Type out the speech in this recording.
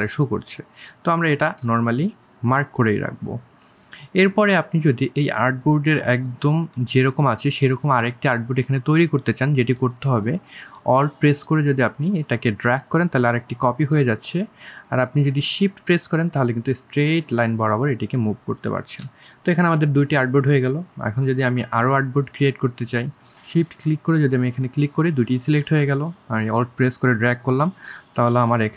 Show করছে। তো আমরা এটা নর্মালি মার্ক করেই রাখবো। এরপরে আপনি যদি এই আর্টবোর্ডের একদম যেরকম আছে সেরকম আরেকটি আর্টবোর্ড এখানে তৈরি করতে চান, যেটি করতে হবে অল্ট প্রেস করে যদি আপনি এটাকে ড্র্যাগ করেন তাহলে আরেকটি কপি হয়ে যাচ্ছে, আর আপনি যদি শিফট প্রেস করেন তাহলে কিন্তু স্ট্রেট লাইন বরাবর এটিকে মুভ করতে পারছেন। তো এখানে আমাদের দুইটি আর্টবোর্ড হয়ে গেল। এখন যদি আমি আরও আর্টবোর্ড ক্রিয়েট করতে চাই, শিফট ক্লিক করে যদি আমি এখানে ক্লিক করি দুটি সিলেক্ট হয়ে গেল, আমি অল্ট প্রেস করে ড্র্যাগ করলাম তাহলে আমার